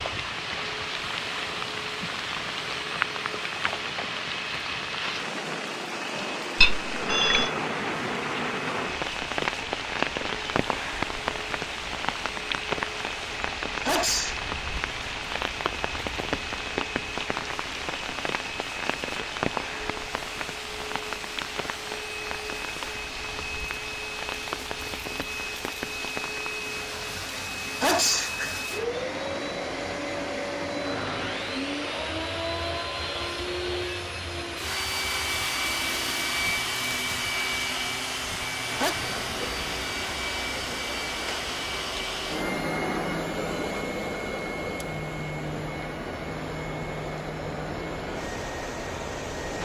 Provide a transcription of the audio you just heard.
(no speech)